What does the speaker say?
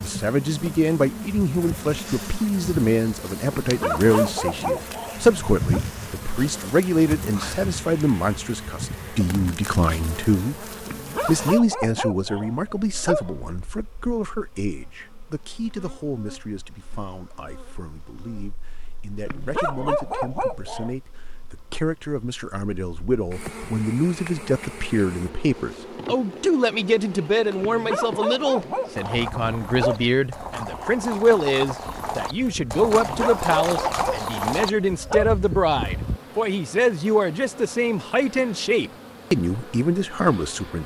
The savages began by eating human flesh to appease the demands of an appetite rarely satiated. Subsequently, the priest regulated and satisfied the monstrous custom. Do you decline too? Miss Neely's answer was a remarkably sensible one for a girl of her age. The key to the whole mystery is to be found, I firmly believe, in that wretched woman's attempt to personate the character of Mr. Armadale's widow when the news of his death appeared in the papers. "Oh, do let me get into bed and warm myself a little," said Hakon Grizzlebeard. "And the prince's will is that you should go up to the palace and be measured instead of the bride. For he says you are just the same height and shape." He knew even this harmless superintendent